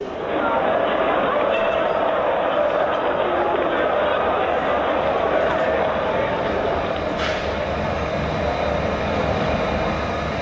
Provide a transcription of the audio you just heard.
(no speech)